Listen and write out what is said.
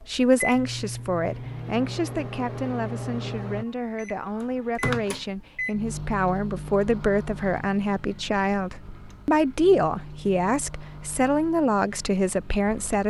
She was anxious for it, anxious that Captain Levison should render her the only reparation in his power before the birth of her unhappy child. "My deal?" he asked, settling the logs to his apparent satisfaction.